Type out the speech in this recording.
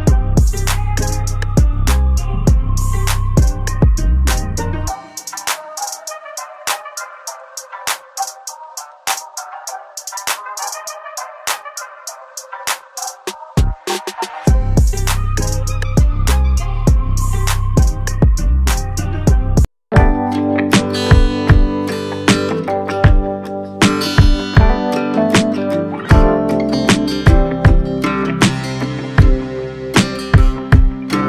(no speech)